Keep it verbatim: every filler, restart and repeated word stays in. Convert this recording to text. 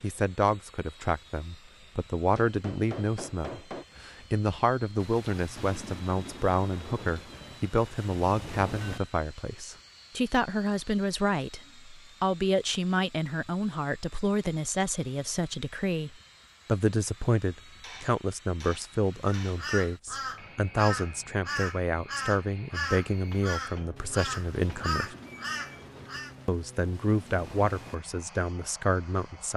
He said dogs could have tracked them, but the water didn't leave no smell. In the heart of the wilderness west of Mounts Brown and Hooker, he built him a log cabin with a fireplace. She thought her husband was right, albeit she might in her own heart deplore the necessity of such a decree. Of the disappointed, countless numbers filled unknown graves, and thousands tramped their way out starving and begging a meal from the procession of incomers. Those then grooved out watercourses down the scarred mountainside.